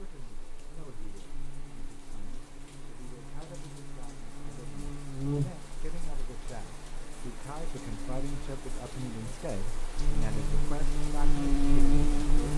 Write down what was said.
Getting out of the sack, he tied the confiding shepherd up in it instead, and at his request,